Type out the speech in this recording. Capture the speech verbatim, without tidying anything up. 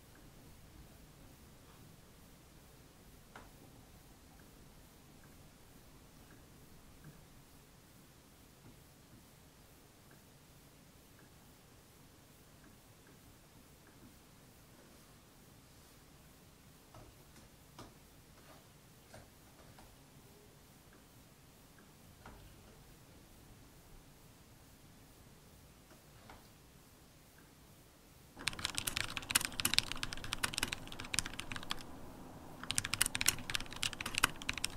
(no speech)